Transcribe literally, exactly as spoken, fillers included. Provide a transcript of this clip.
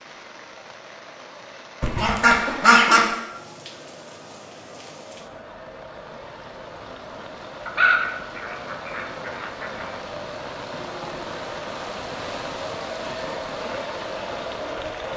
(no speech)